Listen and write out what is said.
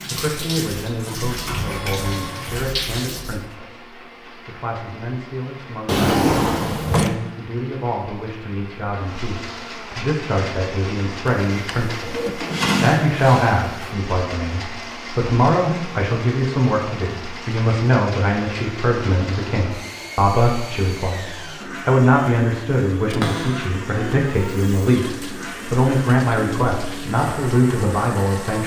Christian Region is a boat involving spirit and its principles. The class of men stealers, smugglers, and the duty of all who wish to meet God in peace. Discharge that duty in spreading these principles. That you shall have, replied the man. But tomorrow I shall give you some work to do, for you must know that I am the chief herdsman of the king. Papa, she replied, I would not be understood as wishing to teach you or to dictate to you in the least, but only grant my request, not to allude to the Bible as sanctioned